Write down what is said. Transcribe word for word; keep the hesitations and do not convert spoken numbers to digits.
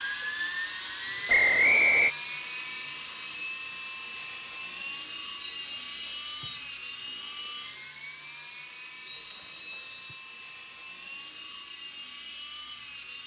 (no speech)